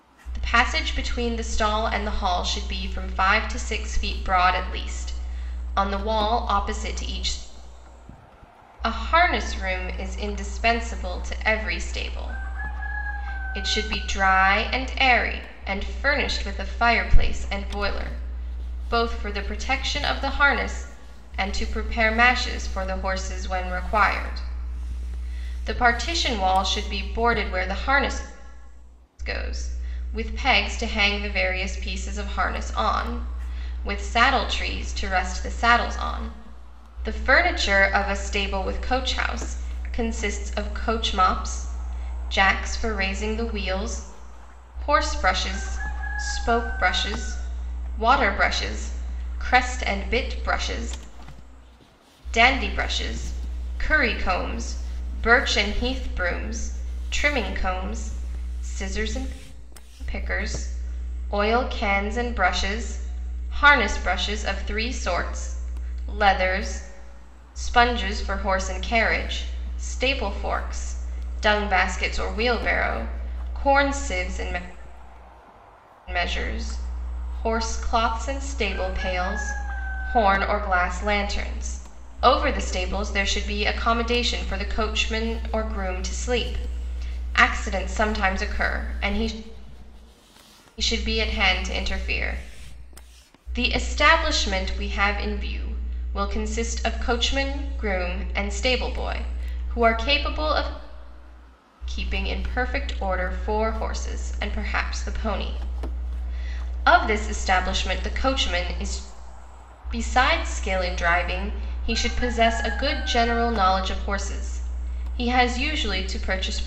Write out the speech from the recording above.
The passage between the stall and the hall should be from 5 to 6 feet broad at least, on the wall opposite to each. A harness room is indispensable to every stable. It should be dry and airy and furnished with a fireplace and boiler, both for the protection of the harness and to prepare mashes for the horses when required. The partition wall should be boarded where the harness goes, with pegs to hang the various pieces of harness on, with saddle trees to rest the saddles on. The furniture of a stable with coach house consists of coach mops, jacks for raising the wheels, horse brushes, spoke brushes, water brushes, crest and bit brushes, dandy brushes, curry combs, birch and heath brooms, trimming combs, scissors and pickers, oil cans and brushes, harness brushes of 3 sorts, leathers, sponges for horse and carriage, staple forks, dung baskets or wheelbarrow, corn sieves and measures, horse cloths and stable pails, horn or glass lanterns. Over the stables there should be accommodation for the coachman or groom to sleep. Accidents sometimes occur, and he should be at hand to interfere. The establishment we have in view will consist of coachman, groom, and stable boy, who are capable of keeping in perfect order 4 horses, and perhaps the pony. Of this establishment, the coachman is, besides skill in driving, he should possess a good general knowledge of horses. He has usually to purchase